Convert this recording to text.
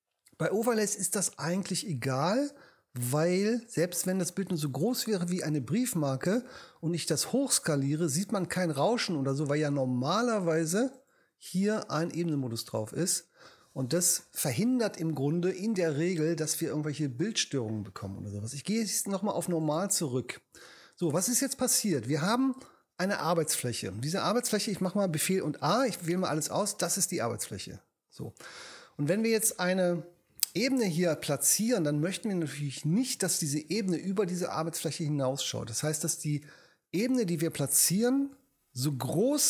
Bei Overlays ist das eigentlich egal, weil selbst wenn das Bild nur so groß wäre wie eine Briefmarke und ich das hochskaliere, sieht man kein Rauschen oder so, weil ja normalerweise hier ein Ebenenmodus drauf ist. Und das verhindert im Grunde in der Regel, dass wir irgendwelche Bildstörungen bekommen oder sowas. Ich gehe jetzt nochmal auf normal zurück. So, was ist jetzt passiert? Wir haben eine Arbeitsfläche. Diese Arbeitsfläche, ich mache mal Befehl und A, ich wähle mal alles aus, das ist die Arbeitsfläche. So. Und wenn wir jetzt eine Ebene hier platzieren, dann möchten wir natürlich nicht, dass diese Ebene über diese Arbeitsfläche hinausschaut. Das heißt, dass die Ebene, die wir platzieren, so groß